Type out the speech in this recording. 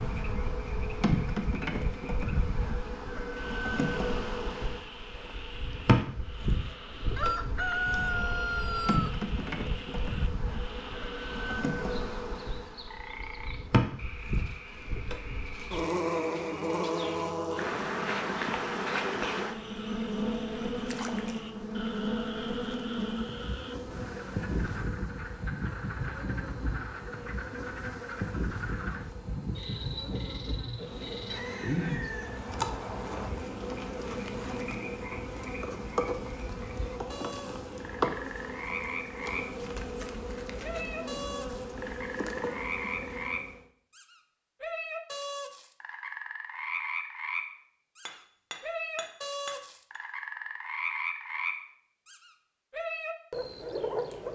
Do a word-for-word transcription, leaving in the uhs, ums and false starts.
(no speech)